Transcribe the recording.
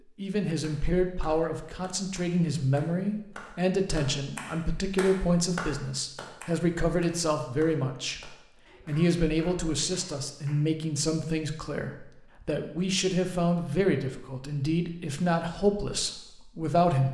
even his impaired power of concentrating his memory and attention on particular points of business has recovered itself very much, and he has been able to assist us in making some things clear that we should have found very difficult indeed, if not hopeless, without him.